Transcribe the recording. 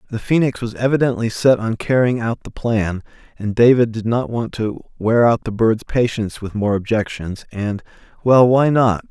The Phoenix was evidently set on carrying out the plan, and David did not want to wear out the bird's patience with more objections, and, well, why not?